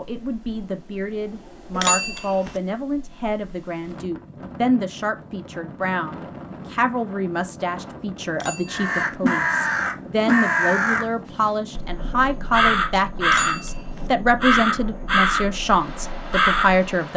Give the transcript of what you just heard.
It would be the bearded, monarchical, benevolent head of the Grand Duke, then the sharp-featured, brown, cavalry-mustached feature of the chief of police, then the globular, polished, and high-collared vacuousness that represented Monsieur Schantz, the proprietor of